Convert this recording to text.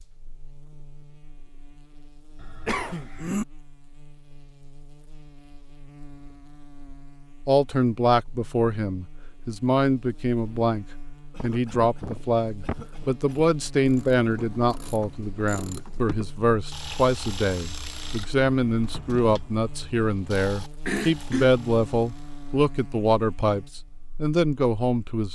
All turned black before him. His mind became a blank, and he dropped the flag. But the blood-stained banner did not fall to the ground, for his verse, twice a day. Examine and screw up nuts here and there. Keep the bed level. Look at the water pipes. And then go home to his